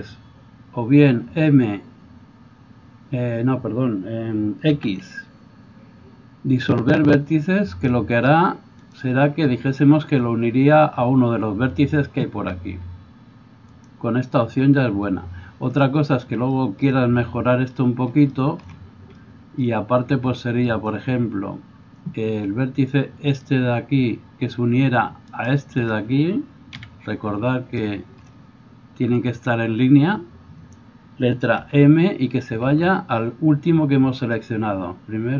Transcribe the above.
o bien X disolver vértices, que lo que hará será que dijésemos que lo uniría a uno de los vértices que hay por aquí. Con esta opción ya es buena. Otra cosa es que luego quieras mejorar esto un poquito, y aparte pues sería, por ejemplo, el vértice este de aquí que se uniera a este de aquí. Recordad que tienen que estar en línea, letra M, y que se vaya al último que hemos seleccionado. Primero